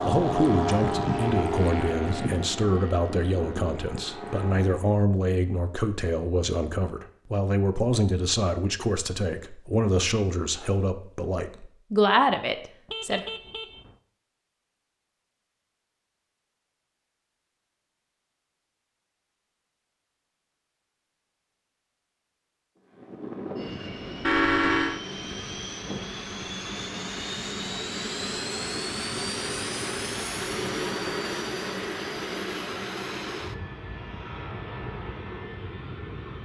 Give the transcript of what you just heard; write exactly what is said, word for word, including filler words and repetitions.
The whole crew jumped into the corn bins and stirred about their yellow contents, but neither arm, leg, nor coattail was uncovered. While they were pausing to decide which course to take, one of the soldiers held up the light. "Glad of it," said